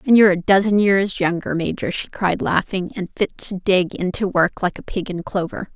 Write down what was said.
"And you're a dozen years younger, Major," she cried, laughing, "and fit to dig into work like a pig in clover."